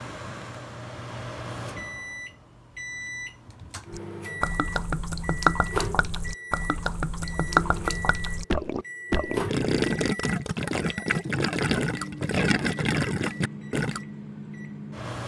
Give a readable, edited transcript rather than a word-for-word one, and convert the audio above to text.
(no speech)